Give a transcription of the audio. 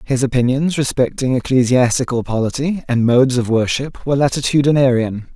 His opinions respecting ecclesiastical polity and modes of worship were latitudinarian.